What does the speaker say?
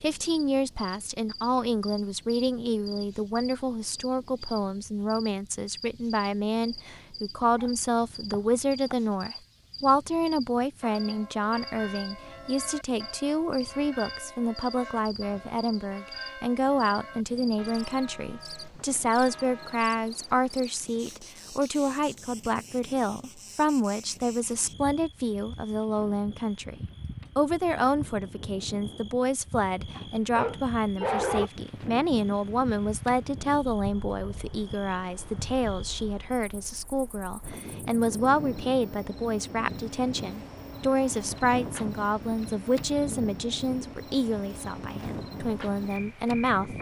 15 years passed, and all England was reading eagerly the wonderful historical poems and romances written by a man who called himself the Wizard of the North. Walter and a boy friend named John Irving used to take 2 or 3 books from the public library of Edinburgh and go out into the neighboring country, to Salisbury Crags, Arthur's Seat, or to a height called Blackford Hill, from which there was a splendid view of the lowland country. Over their own fortifications the boys fled and dropped behind them for safety. Many an old woman was led to tell the lame boy with the eager eyes the tales she had heard as a schoolgirl, and was well repaid by the boy's rapt attention. Stories of sprites and goblins, of witches and magicians were eagerly sought by him, twinkle in them, and a mouth